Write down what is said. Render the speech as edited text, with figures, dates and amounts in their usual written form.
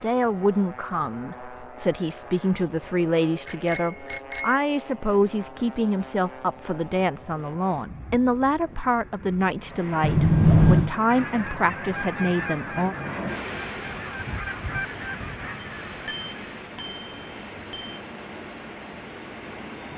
Dea wouldn't come," said he, speaking to the three ladies together. "I suppose he's keeping himself up for the dance on the lawn." In the latter part of the Night's Delight, when time and practice had made them all